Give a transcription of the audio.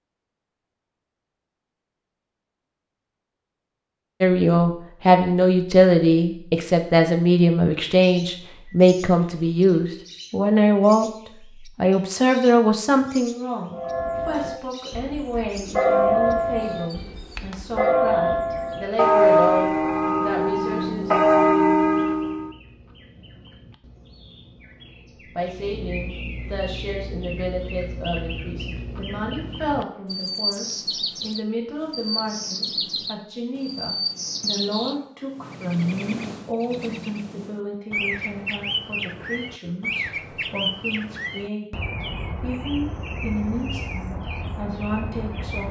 Material having no utility except as a medium of exchange may come to be used. When I walked, I observed there was something wrong. If I spoke anyway in my own favor and saw craft, the labor though, that resources by saving, thus shares in the benefits of increasing. The money fell from the horse in the middle of the market at Geneva. The Lord took from me all the sensibility which I had for the creatures or things created. Even in an instant, as one takes all